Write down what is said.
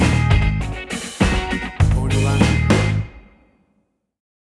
(no speech)